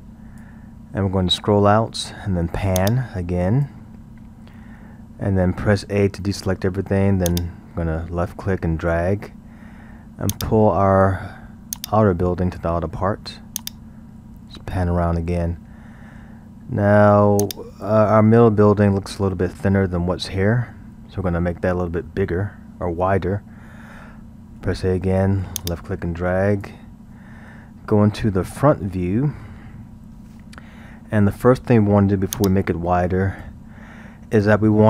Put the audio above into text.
And we're going to scroll out and then pan again. And then press A to deselect everything. Then I'm going to left click and drag. And pull our outer building to the outer part. Just pan around again. Now our middle building looks a little bit thinner than what's here. So we're going to make that a little bit bigger or wider. Press A again, left click and drag. Go into the front view, and the first thing we want to do before we make it wider is that we want